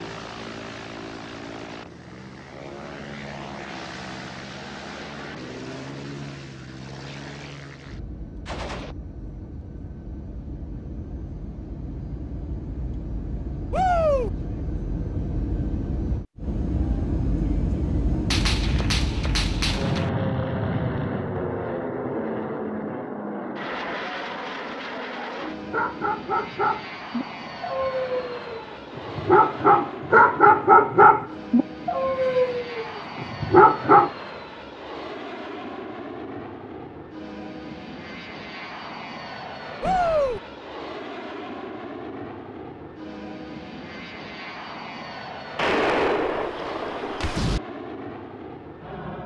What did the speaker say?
(no speech)